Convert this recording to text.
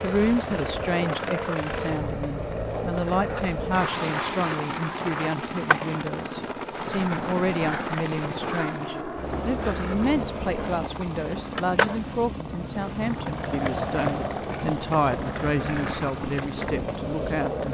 The rooms had a strange echoing sound in them, and the light came harshly and strongly in through the uncurtained windows, seeming already unfamiliar and strange. "They've got immense plate glass windows, larger than Crawford's in Southampton," said Mr. Dale, and tired with raising himself at every step to look out and